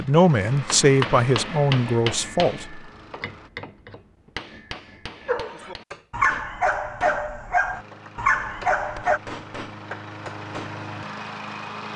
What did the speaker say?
No man save by his own gross fault.